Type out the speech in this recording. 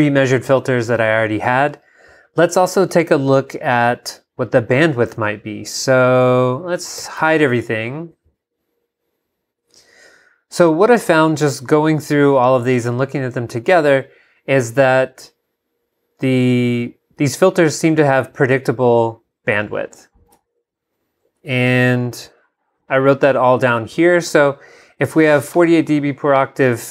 pre-measured filters that I already had. Let's also take a look at what the bandwidth might be. So let's hide everything. So what I found just going through all of these and looking at them together is that these filters seem to have predictable bandwidth. And I wrote that all down here. So if we have 48 dB per octave